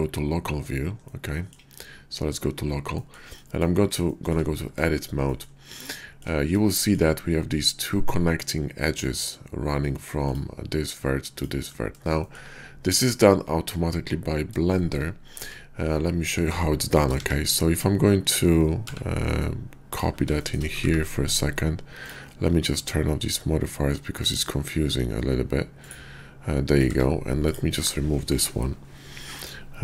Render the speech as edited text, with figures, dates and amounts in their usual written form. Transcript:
Go to local view. Okay, so let's go to local, and I'm gonna go to edit mode. You will see that we have these two connecting edges running from this vert to this vert. Now, this is done automatically by Blender. Let me show you how it's done. Okay, so if I'm going to copy that in here for a second, let me just turn off these modifiers because it's confusing a little bit. There you go, and let me just remove this one.